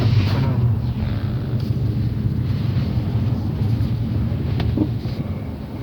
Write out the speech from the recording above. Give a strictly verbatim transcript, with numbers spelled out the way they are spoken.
(no speech)